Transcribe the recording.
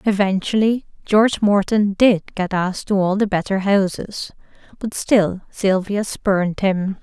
Eventually, George Morton did get asked to all the better houses, but still Sylvia spurned him.